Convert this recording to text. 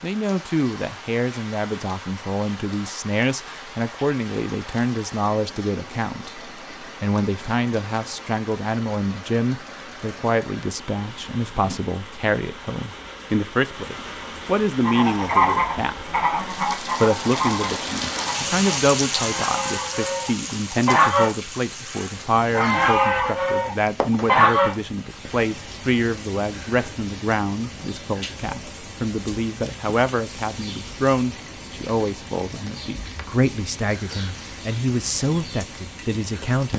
They know too that hares and rabbits often fall into these snares, and accordingly they turn this knowledge to good account. And when they find a half-strangled animal in the gym, they quietly dispatch, and if possible, carry it home. In the first place, what is the meaning of the word calf? Let us look in the dictionary. A kind of double tripod with 6 feet, intended to hold a plate before the fire, and so constructed that in whatever position it is placed, 3 of the legs rest on the ground, is called calf, from the belief that however a cat may be thrown, she always falls on her feet. Greatly staggered him, and he was so affected that his account